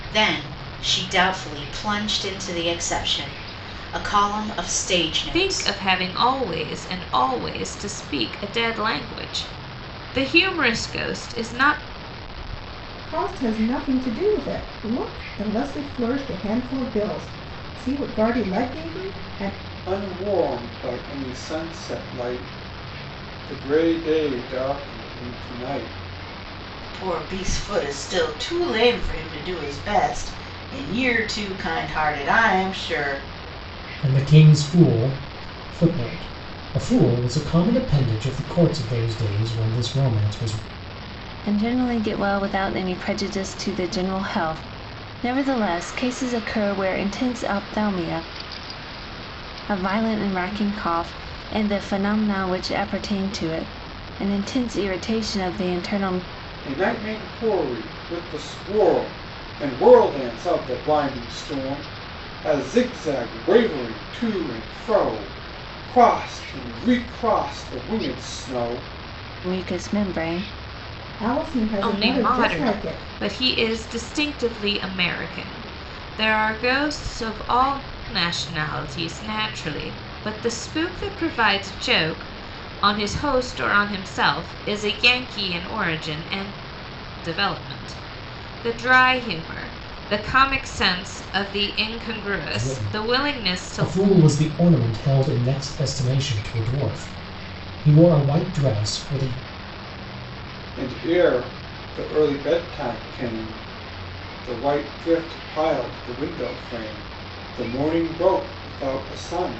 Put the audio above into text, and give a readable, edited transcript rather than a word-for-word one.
Then she doubtfully plunged into the exception, a column of stage notes. Think of having always and always to speak a dead language. The humorous ghost is not... Cost has nothing to do with it. Look, and Leslie flourished a handful of bills. See what Guardy Light gave me? And unwarmed by any sunset light, the gray day darkened into night. The poor beast's foot is still too lame for him to do his best, and you're too kind-hearted, I am sure. And the king's fool, footnote, a fool was a common appendage of the courts of those days when this romance was... and generally get well without any prejudice to the general health. Nevertheless, cases occur where intense ophthalmia, a violent and racking cough, and the phenomena which appertain to it, an intense irritation of the internal... A nightmare hoary with the swirl and whirldance of the blinding storm, a zigzag wavering to and fro, crossed and recrossed the winged snow. Mucous membrane. Allison has only modern, like it. But he is distinctively American. There are ghosts of all nationalities, naturally, but the spook that provides a joke on his host or on himself is a Yankee in origin and development. The dry humor, the comic sense of the incongruous, the willingness to... A fool was the ornament held in next estimation to a dwarf. He wore a white dress with a... And ere the early bedtime came, the white drift piled the window frame. The morning broke without a sun.